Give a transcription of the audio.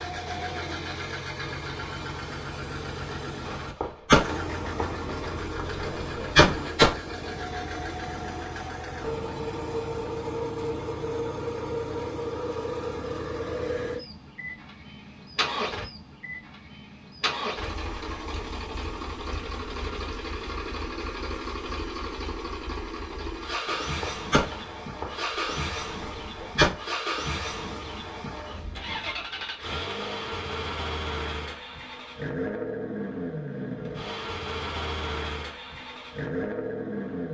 (no speech)